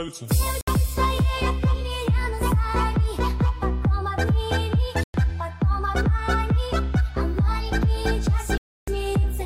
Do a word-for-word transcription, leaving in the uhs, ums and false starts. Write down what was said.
(no speech)